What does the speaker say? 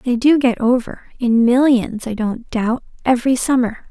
They do get over in millions, I don't doubt, every summer.